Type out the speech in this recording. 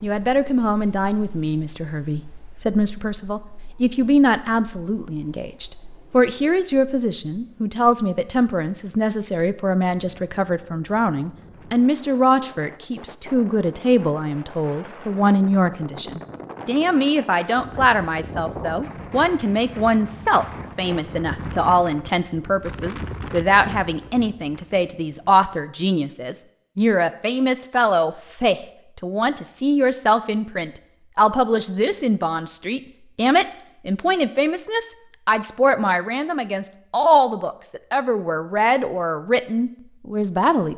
"You had better come home and dine with me, Mr. Hervey," said Mr. Percival, "if you be not absolutely engaged; for here is your physician, who tells me that temperance is necessary for a man just recovered from drowning, and Mr. Rochfort keeps too good a table, I am told, for one in your condition." "Damn me if I don't flatter myself, though, one can make one's self famous enough to all intents and purposes, without having anything to say to these author geniuses. You're a famous fellow, faith, to want to see yourself in print. I'll publish this in Bond Street. Damn it, in point of famousness, I'd sport my random against all the books that ever were read or written." "Where's Baddely